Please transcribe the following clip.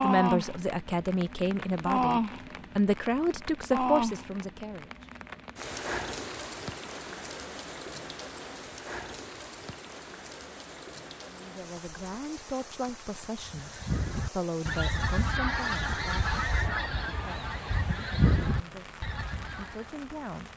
The members of the academy came in a body, and the crowd took the horses from the carriage. There was a grand torchlight procession, followed by a constant line of dancers, guitars, flutes, and books, and certain ground